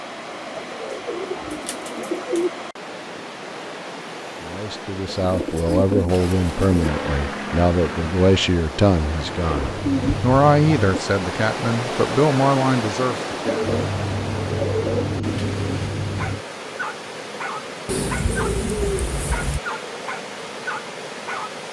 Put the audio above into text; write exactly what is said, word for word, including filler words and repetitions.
Ice to the south will ever hold him permanently, now that the glacier tongue is gone. Nor I either, said the captain, but Bill Marline deserves the credit.